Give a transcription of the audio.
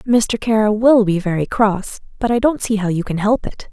Mr. Kara will be very cross, but I don't see how you can help it.